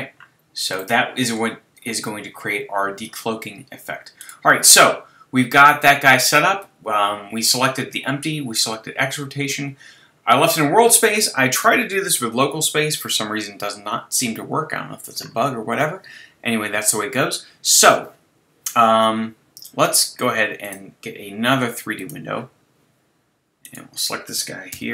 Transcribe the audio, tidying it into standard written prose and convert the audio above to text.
So that is what is going to create our decloaking effect. Alright, so we've got that guy set up. We selected the empty, we selected X rotation. I left it in world space. I tried to do this with local space. For some reason it does not seem to work. I don't know if it's a bug or whatever. Anyway, that's the way it goes. So, let's go ahead and get another 3D window. And we'll select this guy here.